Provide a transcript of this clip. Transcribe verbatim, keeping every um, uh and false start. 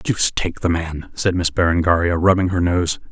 "Deuce take the man," said Miss Berengaria, rubbing her nose.